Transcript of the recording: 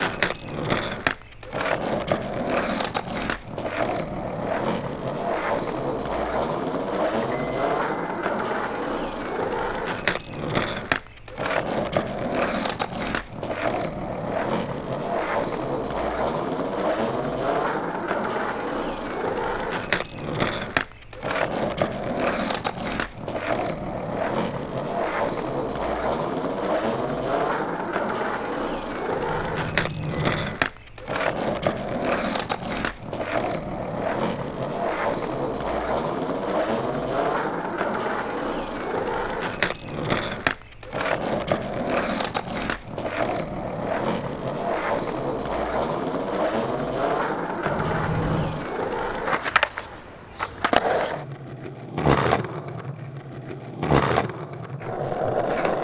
(no speech)